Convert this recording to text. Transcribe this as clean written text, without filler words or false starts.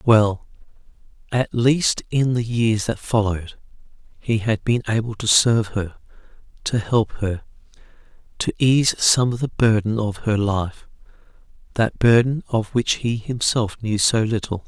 Well, at least in the years that followed, he had been able to serve her, to help her, to ease some of the burden of her life, that burden of which he himself knew so little.